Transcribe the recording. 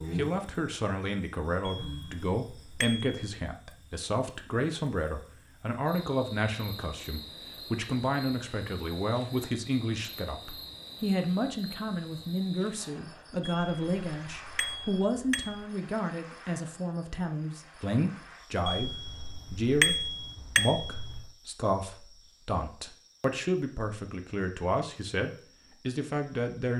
He left her suddenly in the corredor to go and get his hand, a soft gray sombrero, an article of national costume, which combined unexpectedly well with his English get-up. He had much in common with Ningirsu, a god of Lagash, who was in turn regarded as a form of Tammuz. Fling, jibe, jeer, mock, scoff, taunt. What should be perfectly clear to us, he said, is the fact that there